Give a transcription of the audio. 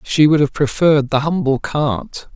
She would have preferred the humble cart.